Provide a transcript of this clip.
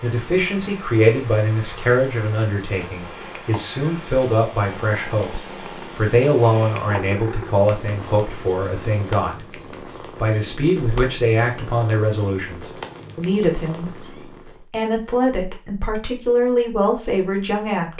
The deficiency created by the miscarriage of an undertaking is soon filled up by fresh hopes, for they alone are enabled to call a thing hoped for a thing got, by the speed with which they act upon their resolutions. Need of him. An athletic and particularly well-favored young actor